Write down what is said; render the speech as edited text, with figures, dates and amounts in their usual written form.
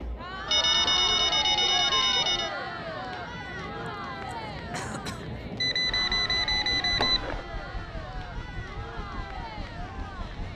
(no speech)